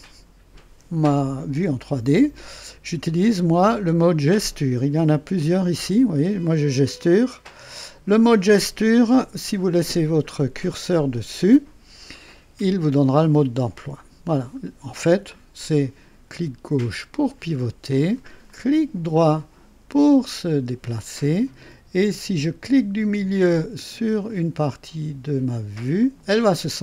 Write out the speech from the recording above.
ma vue en 3D, j'utilise moi le mode gesture. Il y en a plusieurs ici, vous voyez, moi je gesture. Le mode gesture, si vous laissez votre curseur dessus, il vous donnera le mode d'emploi. Voilà, en fait, c'est clic gauche pour pivoter, clic droit pour se déplacer, et si je clique du milieu sur une partie de ma vue, elle va se